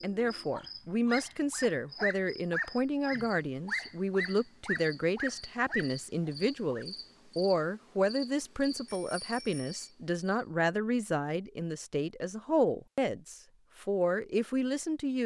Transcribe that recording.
And therefore, we must consider whether in appointing our guardians we would look to their greatest happiness individually, or whether this principle of happiness does not rather reside in the state as a whole. For if we listen to you